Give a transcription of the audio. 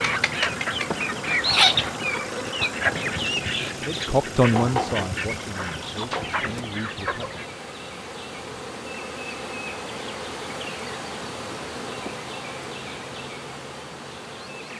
It's cocked on one side, watching them sleep, and then use the puppet.